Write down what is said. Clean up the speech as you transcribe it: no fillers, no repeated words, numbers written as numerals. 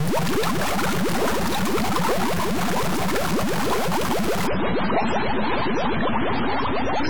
(no speech)